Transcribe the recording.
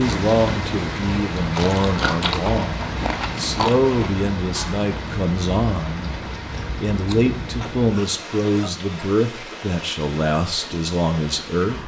long till eve and morn are gone. Slow the endless night comes on, and late to fullness grows the birth that shall last as long as earth